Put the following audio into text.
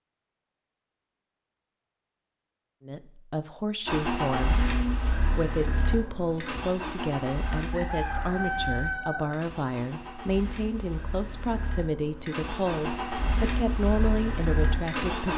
Of horseshoe form, with its two poles close together and with its armature, a bar of iron, maintained in close proximity to the poles, but kept normally in a retracted position.